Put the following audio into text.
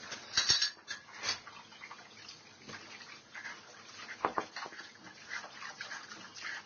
(no speech)